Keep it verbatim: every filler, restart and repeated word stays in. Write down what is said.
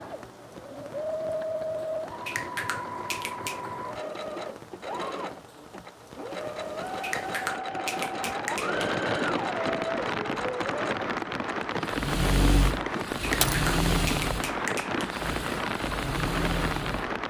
(no speech)